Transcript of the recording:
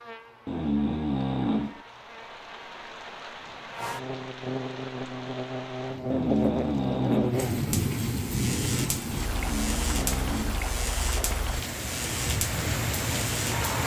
(no speech)